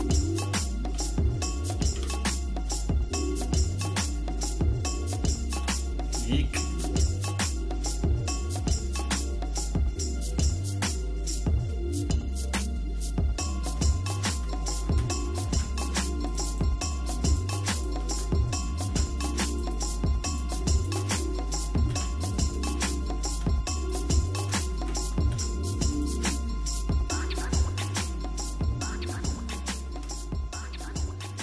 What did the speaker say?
Yeek.